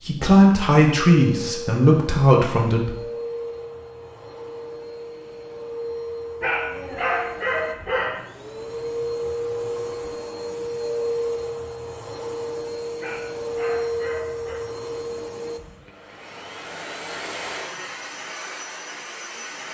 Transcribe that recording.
He climbed high trees and looked out from the